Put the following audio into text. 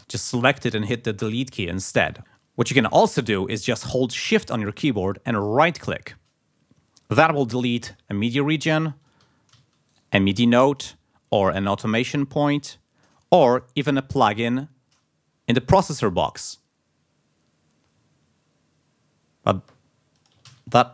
just select it and hit the delete key instead. What you can also do is just hold Shift on your keyboard and right-click. That will delete a media region, a MIDI note, or an automation point, or even a plugin in the processor box. But that